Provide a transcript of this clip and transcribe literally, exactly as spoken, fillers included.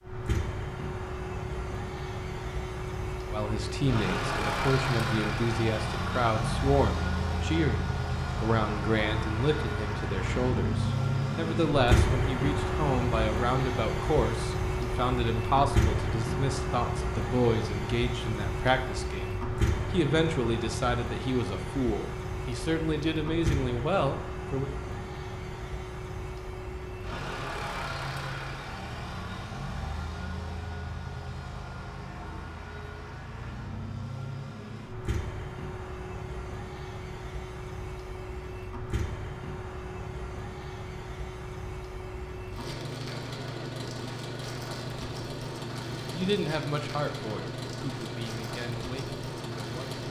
while his teammates and a portion of the enthusiastic crowd swarmed, cheering around Grant and lifted him to their shoulders. Nevertheless, when he reached home by a roundabout course, he found it impossible to dismiss thoughts of the boys engaged in that practice game. He eventually decided that he was a fool. He certainly did amazingly well for He didn't have much heart for it. He was being again awakened.